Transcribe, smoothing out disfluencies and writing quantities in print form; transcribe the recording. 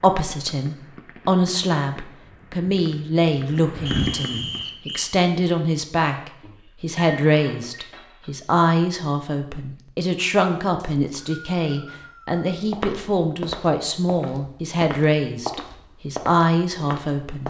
Opposite him, on a slab, Camille lay looking at him, extended on his back, his head raised, his eyes half open. It had shrunk up in its decay, and the heap it formed was quite small. His head raised, his eyes half open.